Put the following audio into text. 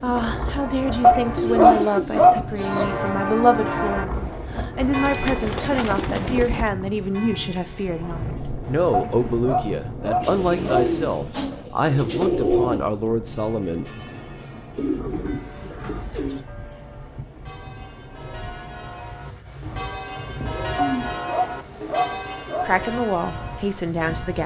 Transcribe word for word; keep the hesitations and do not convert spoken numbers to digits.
Ah, how dared you think to win my love by separating me from my beloved Florimonde, and in my presence cutting off that dear hand that even you should have feared not? Know, O Bulukiya, that unlike thyself, I have looked upon our Lord Solomon Crack in the wall. Hasten down to the